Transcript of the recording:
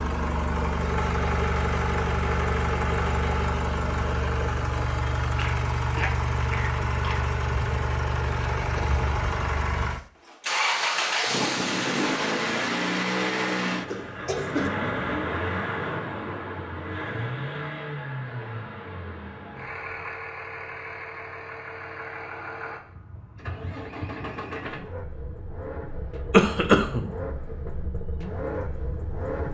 (no speech)